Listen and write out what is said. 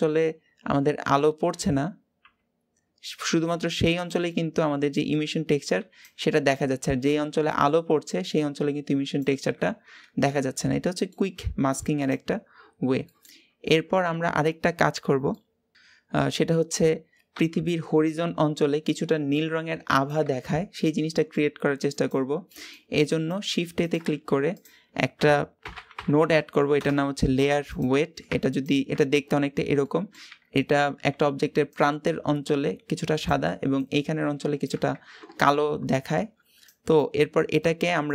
অঞ্চলে আমাদের আলো পড়ছে না, শুধুমাত্র সেই অঞ্চলে কিন্তু আমাদের যে ইমিশন টেক্সচার সেটা দেখা যাচ্ছে, আর যেই অঞ্চলে আলো পড়ছে সেই অঞ্চলে কিন্তু ইমিশন টেক্সচারটা দেখা যাচ্ছে না। এটা হচ্ছে কুইক মাস্কিংয়ের একটা ওয়ে। এরপর আমরা আরেকটা কাজ করব, সেটা হচ্ছে পৃথিবীর হরিজন অঞ্চলে কিছুটা নীল রঙের আভা দেখায় সেই জিনিসটা ক্রিয়েট করার চেষ্টা করব। এজন্য শিফট-এতে ক্লিক করে একটা নোড অ্যাড করব, এটার নাম হচ্ছে লেয়ার ওয়েট। এটা দেখতে অনেকটা এরকম, এটা একটা অবজেক্টের প্রান্তের অঞ্চলে কিছুটা সাদা এবং এইখানের অঞ্চলে কিছুটা কালো দেখায়। তো এরপর এটাকে আমরা